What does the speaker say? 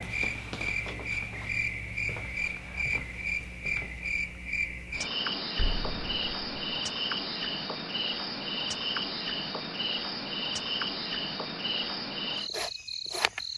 (no speech)